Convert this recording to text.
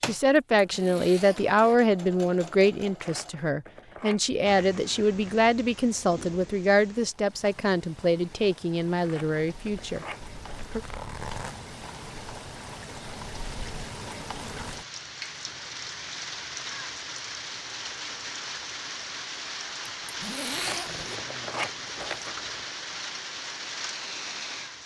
She said affectionately that the hour had been one of great interest to her, and she added that she would be glad to be consulted with regard to the steps I contemplated taking in my literary future.